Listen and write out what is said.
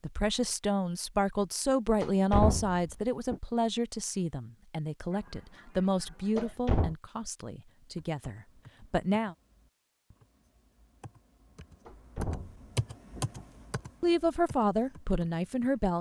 The precious stones sparkled so brightly on all sides that it was a pleasure to see them, and they collected the most beautiful and costly together. But now, leave of her father, put a knife in her belt,